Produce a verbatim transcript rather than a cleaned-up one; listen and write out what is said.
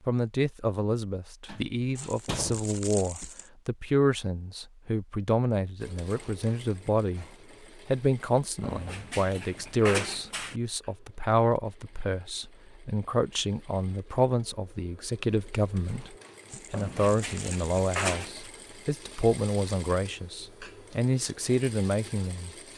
From the death of Elizabeth to the eve of the Civil War, the Puritans, who predominated in the representative body, had been constantly, by a dexterous use of the power of the purse, encroaching on the province of the executive government and authority in the lower house. His deportment was ungracious, and he succeeded in making them